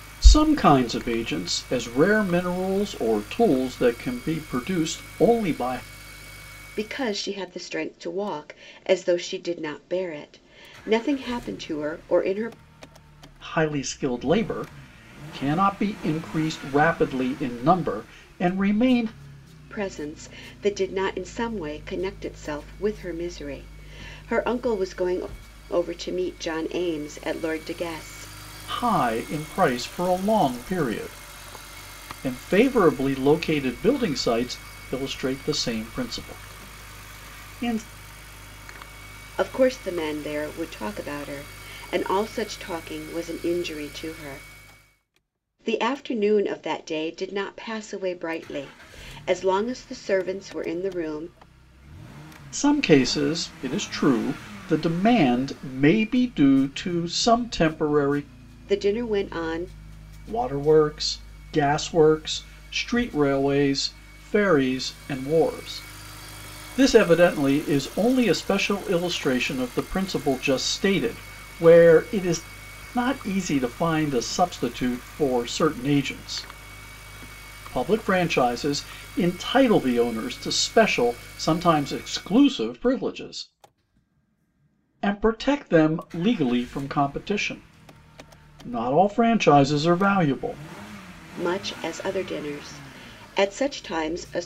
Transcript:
Some kinds of agents as rare minerals or tools that can be produced only by. Because she had the strength to walk as though she did not bear it. Nothing happened to her or in her. Highly skilled labor cannot be increased rapidly in number and remain. Presence that did not in some way connect itself with her misery. Her uncle was going over to meet John Ames at Lord de Guest's. High in price for a long period, and favorably located building sites illustrate the same principle. And of course the men there would talk about her, and all such talking was an injury to her. The afternoon of that day did not pass away brightly, as long as the servants were in the room. In some cases, it is true, the demand may be due to some temporary. The dinner went on. Waterworks, gasworks, street railways, ferries, and wharves. This evidently is only a special illustration of the principle just stated, where it is not easy to find a substitute for certain agents. Public franchises entitle the owners to special, sometimes exclusive privileges, and protect them legally from competition. Not all franchises are valuable, much as other dinners. At such times, a